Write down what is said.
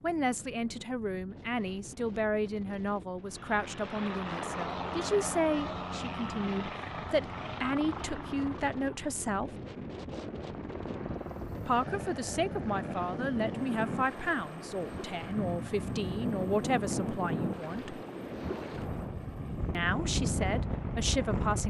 When Leslie entered her room, Annie, still buried in her novel, was crouched up on the windowsill. "Did you say," she continued, "that Annie took you that note herself?" "Parker, for the sake of my father, let me have £5, or 10, or 15, or whatever supply you want." "Now," she said, a shiver passing